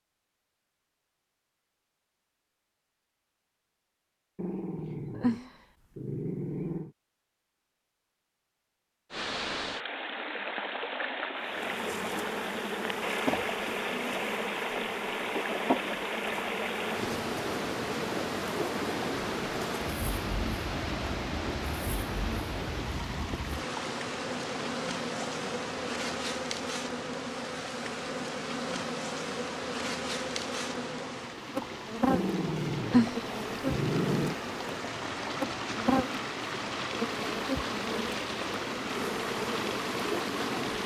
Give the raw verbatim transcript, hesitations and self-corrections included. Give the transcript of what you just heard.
(no speech)